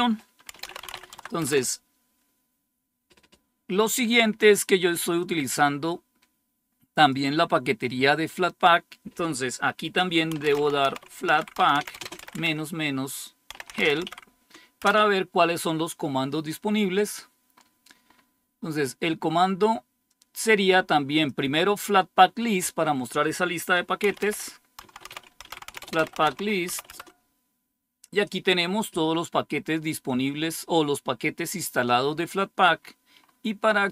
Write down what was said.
Entonces, lo siguiente es que yo estoy utilizando también la paquetería de Flatpak. Entonces, aquí también debo dar Flatpak -help para ver cuáles son los comandos disponibles. Entonces, el comando sería también primero Flatpak list para mostrar esa lista de paquetes. Flatpak list. Y aquí tenemos todos los paquetes disponibles o los paquetes instalados de Flatpak. Y para